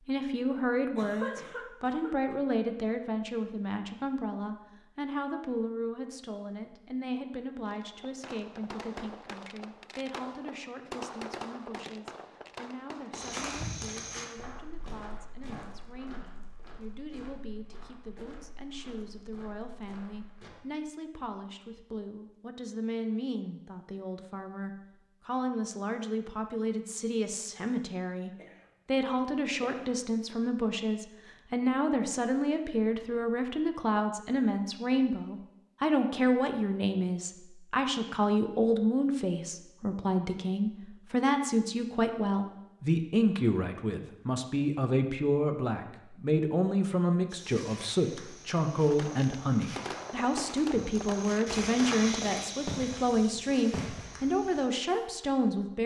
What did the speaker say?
In a few hurried words, Button Bright related their adventure with the magic umbrella and how the Boolooroo had stolen it, and they had been obliged to escape into the Pink Country. They had halted a short distance from the bushes, and now there suddenly appeared they were left in the clouds an immense rainbow. Your duty will be to keep the boots and shoes of the royal family nicely polished with blue. What does the man mean? Thought the old farmer, calling this largely populated city a cemetery. They had halted a short distance from the bushes, and now there suddenly appeared through a rift in the clouds an immense rainbow. I don't care what your name is. I shall call you Old Moonface, replied the king, for that suits you quite well. The ink you write with must be of a pure black, made only from a mixture of soot, charcoal, and honey. How stupid people were to venture into that swiftly flowing stream and over those sharp stones with